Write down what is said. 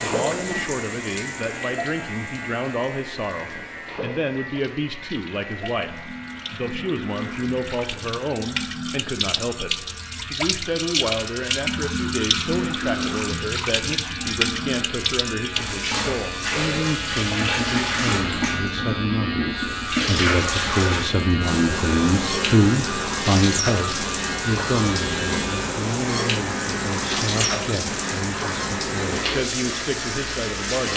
The long and the short of it is that by drinking he drowned all his sorrow, and then would be a beast too, like his wife, though she was one through no fault of her own, and could not help it. He grew steadily wilder, and after a few days so intractable with her that Mr. Stephen again took her under his complete control. Every thing he became with sudden knowledge, and he led the poor 7 young queens, who, by his help, was dominated because he would stick to his side of the bargain,